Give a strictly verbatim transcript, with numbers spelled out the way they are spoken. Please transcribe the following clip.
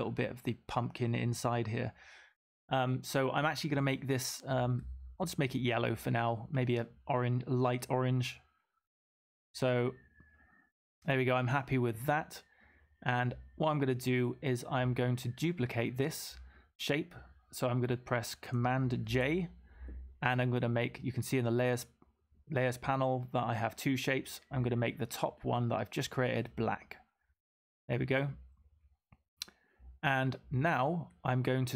little bit of the pumpkin inside here. Um, so I'm actually going to make this, um, I'll just make it yellow for now, maybe a orange, light orange. So there we go, I'm happy with that. And what I'm going to do is I'm going to duplicate this shape. So I'm going to press Command J, and I'm going to make, you can see in the layers layers panel that I have two shapes. I'm going to make the top one that I've just created black. There we go. And now I'm going to